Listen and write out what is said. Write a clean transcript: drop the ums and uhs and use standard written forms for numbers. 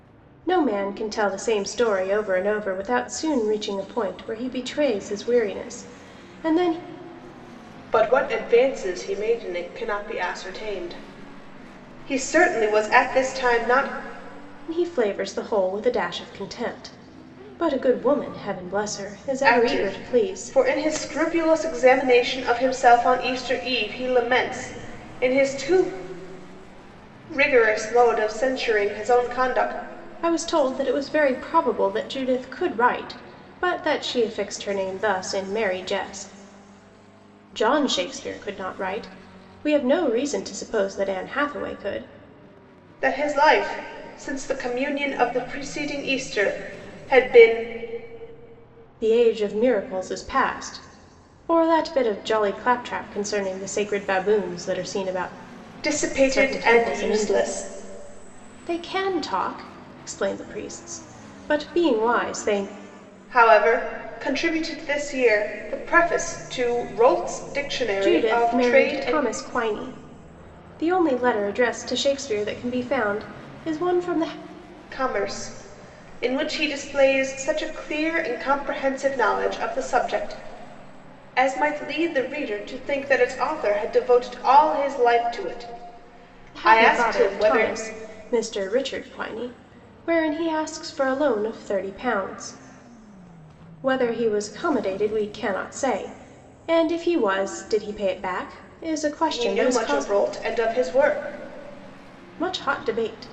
No man can tell the same story over and over without soon reaching a point where he betrays his weariness, and then... But what advances he made in it cannot be ascertained. He certainly was at this time not... He flavors the whole with a dash of contempt. But a good woman, heaven bless her, is ever eager to please. For in his scrupulous examination of himself on Easter Eve he laments, in his too rigorous mode of censuring his own conduct. I was told that it was very probable that Judith could write, but that she affixed her name thus in merry jest. John Shakespeare could not write. We have no reason to suppose that Anne Hathaway could. That his life, since the communion of the preceding Easter, had been... The age of miracles is past, or that bit of jolly claptrap concerning the sacred baboons that are seen about... Dissipated and useless. They can talk, explained the priests, but being wise, they... However, contributed this year the preface to Rolt's Dictionary of Trade and... Thomas Quiney. The only letter addressed to Shakespeare that can be found is one from the... Commerce, in which he displays such a clear and comprehensive knowledge of the subject as might lead the reader to think that its author had devoted all his life to it. I asked him whether... Thomas, Mr. Richard Quiney, wherein he asks for a loan of £30. Whether he was accommodated we cannot say, and if he was, did he pay it back, is a question that is... He knew much of Rolt and of his work. Much hot debate.